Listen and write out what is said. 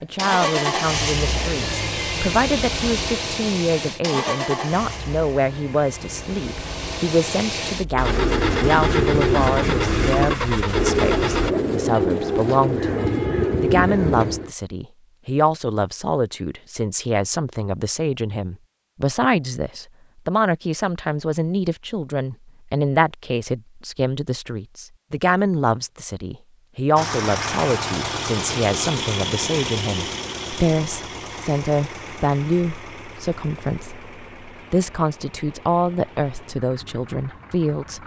a child was encountered in the streets. Provided that he was 15 years of age and did not know where he was to sleep, he was sent to the galleys. The outer boulevard was their breathing space. The suburbs belonged to them. The gamin loves the city. He also loves solitude, since he has something of the sage in him. Besides this, the monarchy sometimes was in need of children, and in that case it skimmed the streets. The gamin loves the city. He also loves solitude, since he has something of the sage in him. Paris, center, banlieue, circumference. This constitutes all the earth to those children. Fields,